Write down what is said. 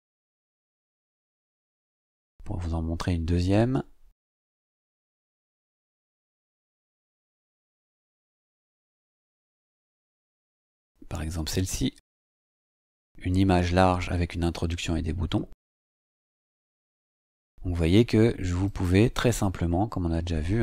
Pour vous en montrer une deuxième. Par exemple celle-ci. Une image large avec une introduction et des boutons. Vous voyez que vous pouvez très simplement, comme on a déjà vu,